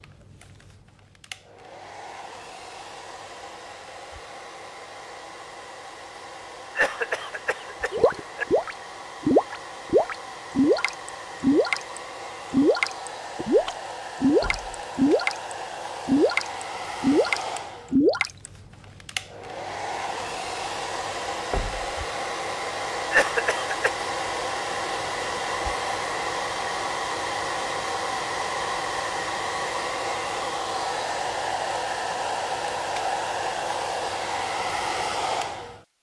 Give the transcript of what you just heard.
(no speech)